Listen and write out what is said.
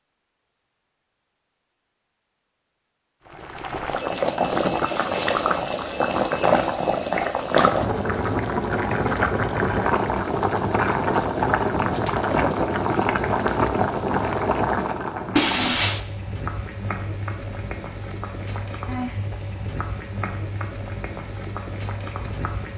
(no speech)